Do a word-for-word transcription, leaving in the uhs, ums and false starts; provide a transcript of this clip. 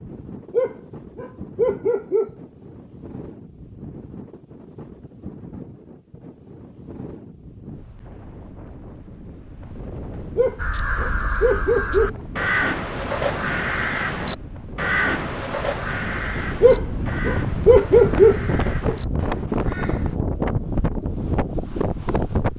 (no speech)